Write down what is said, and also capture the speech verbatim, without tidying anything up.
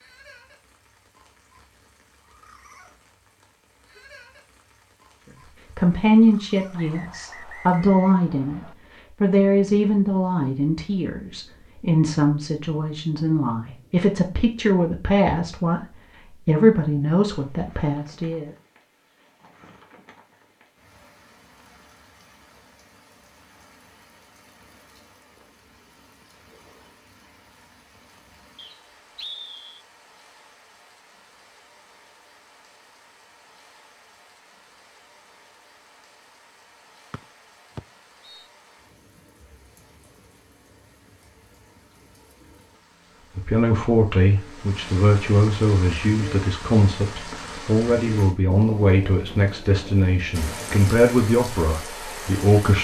Companionship, yes, of delight in it, for there is even delight in tears in some situations in life. If it's a picture with a past, why, everybody knows what that past is. The pianoforte, which the virtuoso has used at his concert, already will be on the way to its next destination. Compared with the opera, the orchestra